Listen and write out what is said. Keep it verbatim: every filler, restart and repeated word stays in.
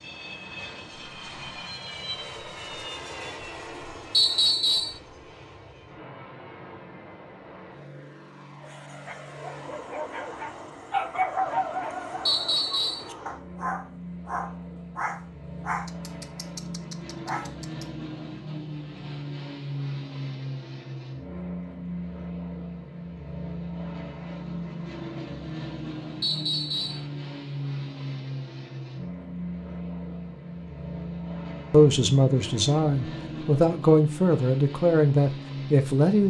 His mother's design without going further and declaring that if Letty